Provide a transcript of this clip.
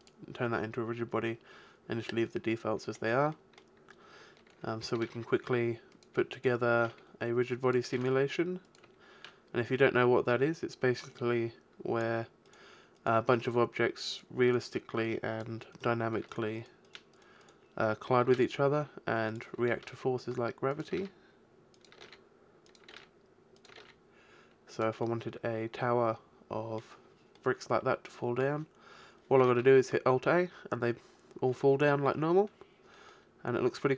turn that into a rigid body and just leave the defaults as they are. So we can quickly put together a rigid body simulation. And if you don't know what that is, it's basically where a bunch of objects realistically and dynamically collide with each other and react to forces like gravity. So if I wanted a tower of bricks like that to fall down, all I've got to do is hit Alt A and they all fall down like normal, and it looks pretty